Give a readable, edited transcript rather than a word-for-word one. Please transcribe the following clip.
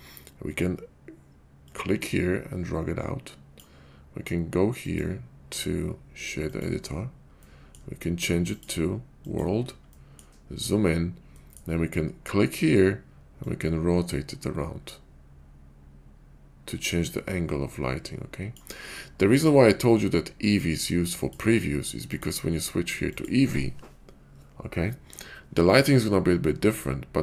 We can click here and drag it out. We can go here to shader editor. We can change it to world, zoom in, then we can click here and we can rotate it around to change the angle of lighting. Okay, the reason why I told you that Eevee is used for previews is because when you switch here to Eevee, okay, the lighting is going to be a bit different, but